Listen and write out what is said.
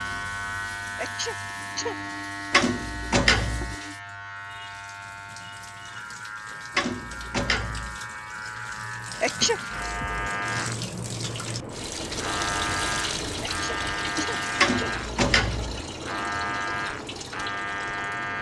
(no speech)